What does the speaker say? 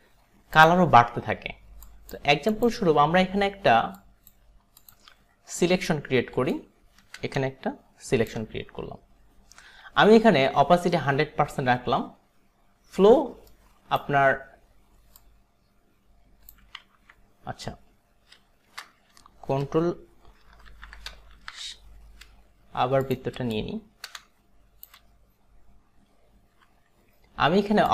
কালারও বাড়তে থাকে। তো এক্সাম্পল স্বরূপ আমরা এখানে একটা সিলেকশন ক্রিয়েট করি। এখানে একটা সিলেকশন ক্রিয়েট করলাম। আমি এখানে অপাসিটি 100% রাখলাম। ফ্লো আপনার আচ্ছা কন্ট্রোল আবার বৃত্তটা নিয়ে নিই। আমি এখানে